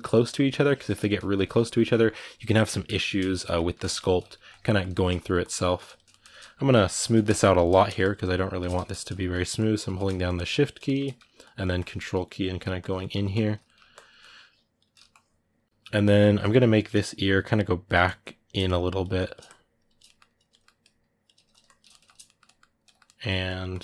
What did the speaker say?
close to each other, because if they get really close to each other, you can have some issues with the sculpt kind of going through itself. I'm going to smooth this out a lot here because I don't really want this to be very smooth. So I'm holding down the Shift key and then Control key and kind of going in here. And then I'm going to make this ear kind of go back in a little bit. And